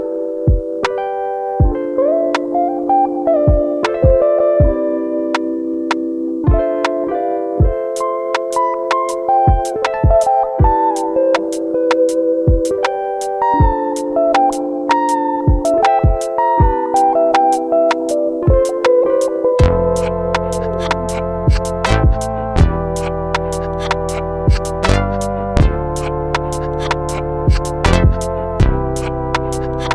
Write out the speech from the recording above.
(no speech)